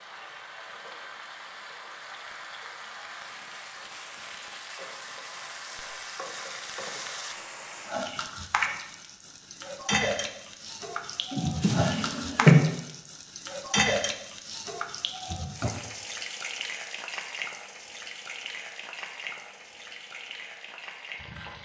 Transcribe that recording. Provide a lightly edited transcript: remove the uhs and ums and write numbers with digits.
(no speech)